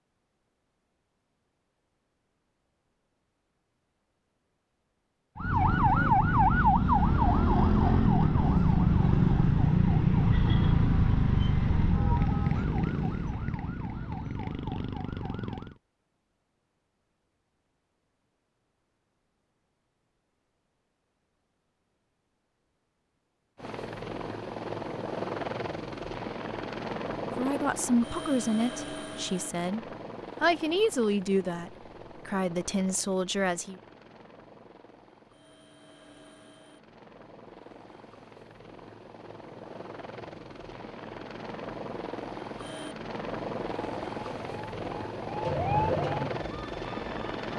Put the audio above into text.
I got some puckers in it, she said. I can easily do that, cried the tin soldier as he...